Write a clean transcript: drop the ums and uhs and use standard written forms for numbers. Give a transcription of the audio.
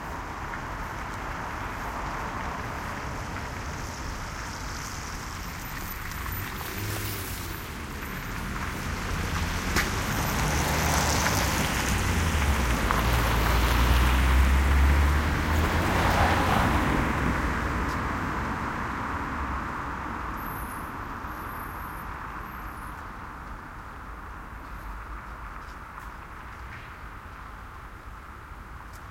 (no speech)